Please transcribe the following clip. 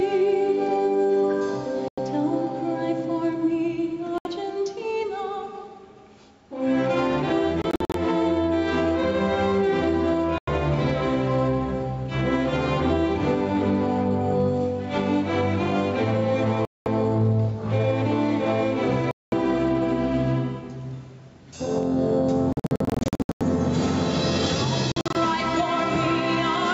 (no speech)